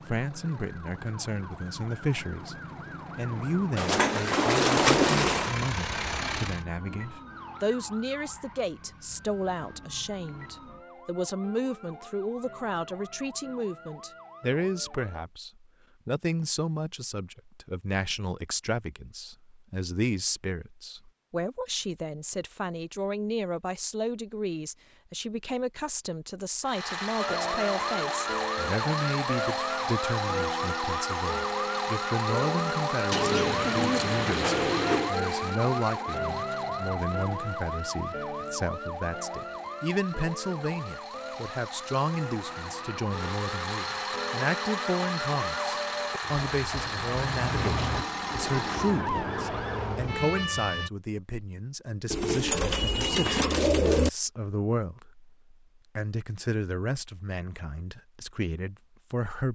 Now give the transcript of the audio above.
France and Britain are concerned with us in the fisheries, and view them as a mother to their navigation. Those nearest the gate stole out ashamed. There was a movement through all the crowd, a retreating movement. There is, perhaps, nothing so much a subject of national extravagance as these spirits. Where was she then? Said Fanny, drawing nearer by slow degrees as she became accustomed to the sight of Margaret's pale face. Whatever may be the determination of Pennsylvania, if the Northern Confederacy includes New Jersey, there is no likelihood of more than one confederacy south of that state. Even Pennsylvania would have strong inducements to join the Northern League. An active foreign commerce, on the basis of her own navigation, is her true policy, and coincides with the opinions and dispositions of her citizens of the world, and to consider the rest of mankind as created for her